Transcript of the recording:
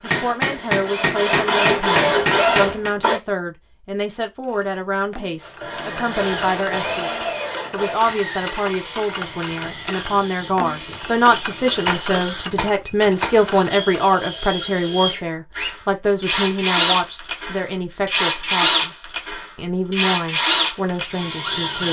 His portmanteau was placed on the other pony, Duncan mounted the third, and they set forward at a round pace, accompanied by their escort. It was obvious that a party of soldiers were near, and upon their guard, though not sufficiently so to detect men skilful in every art of predatory warfare, like those with whom he now watched for their ineffectual precautions. And even wine were no strangers to his taste.